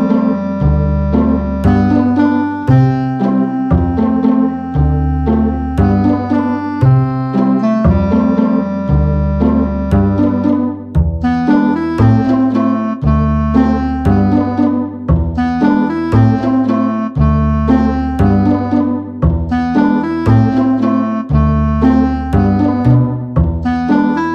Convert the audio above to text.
(no speech)